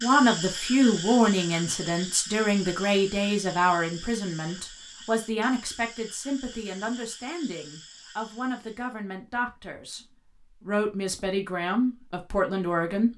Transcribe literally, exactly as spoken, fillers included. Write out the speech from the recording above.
One of the few warning incidents during the grey days of our imprisonment was the unexpected sympathy and understanding of one of the government doctors, wrote Miss Betty Graham of Portland, Oregon.